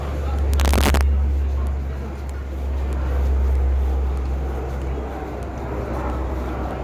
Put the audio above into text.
(no speech)